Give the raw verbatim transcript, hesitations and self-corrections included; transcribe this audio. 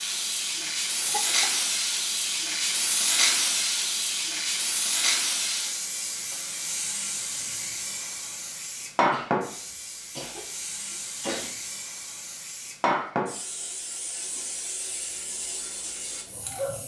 (no speech)